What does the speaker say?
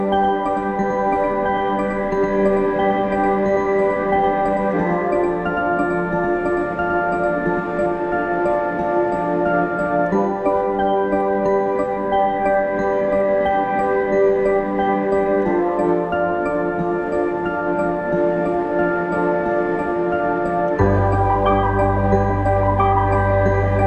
(no speech)